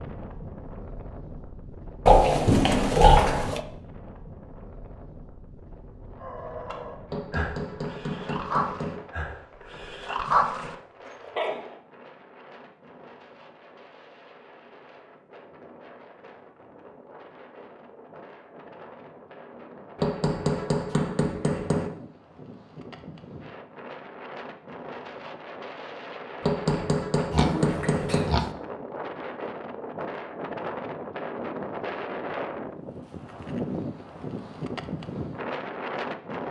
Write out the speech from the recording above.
(no speech)